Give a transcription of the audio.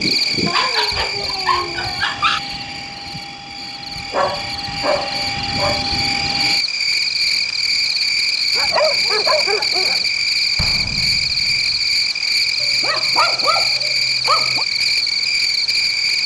(no speech)